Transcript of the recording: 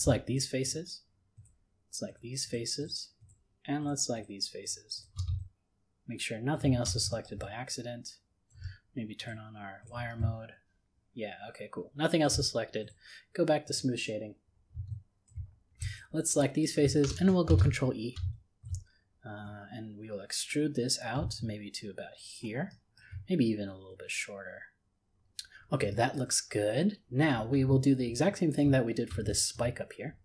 Select these faces, select these faces, and let's select these faces. Make sure nothing else is selected by accident. Maybe turn on our wire mode. Yeah, okay, cool. Nothing else is selected. Go back to smooth shading. Let's select these faces, and we'll go Control E. And we will extrude this out, maybe to about here. Maybe even a little bit shorter. Okay, that looks good. Now we will do the exact same thing that we did for this spike up here.